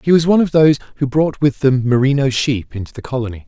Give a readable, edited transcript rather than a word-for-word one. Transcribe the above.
He was one of those who brought with them merino sheep into the colony.